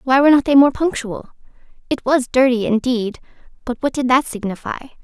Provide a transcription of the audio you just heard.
Why were not they more punctual? It was dirty indeed, but what did that signify?